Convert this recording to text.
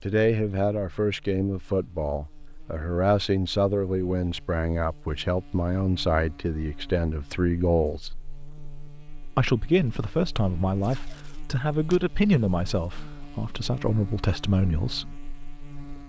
Today have had our first game of football. A harassing southerly wind sprang up, which helped my own side to the extent of 3 goals. I shall begin, for the first time of my life, to have a good opinion of myself, after such honourable testimonials.